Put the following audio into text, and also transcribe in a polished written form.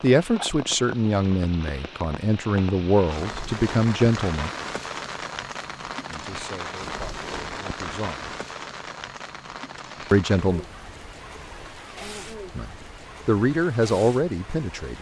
The efforts which certain young men make on entering the world to become gentlemen and to so very gentlemen, the reader has already penetrated.